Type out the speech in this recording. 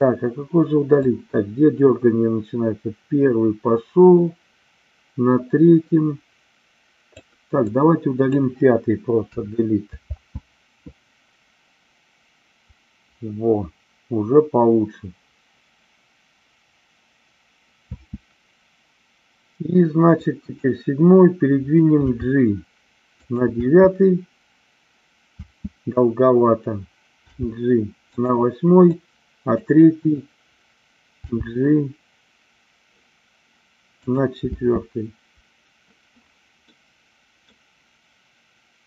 Так, а какой же удалить? Так, где дергание начинается? Первый пошел, на третьем. Так, давайте удалим пятый, просто delete. Во, уже получше. И значит теперь седьмой передвинем G на 9, долговато, G на 8, а третий G на 4.